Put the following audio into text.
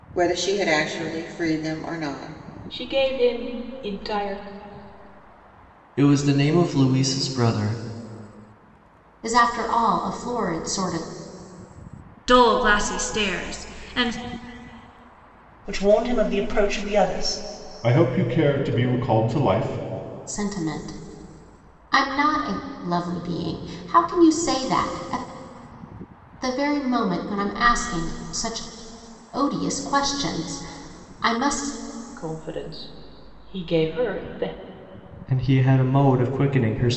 whether she had actually freed them or not. She gave him entire. It was the name of Luis's brother. Is after all a florid sort of dull glassy stares, and which warned him of the approach of the others. I hope you care to be recalled to life. Sentiment. I'm not a lovely being. How can you say that at the very moment when I'm asking such odious questions? I must... Confidence. He gave her the... And he had a mode of quickening her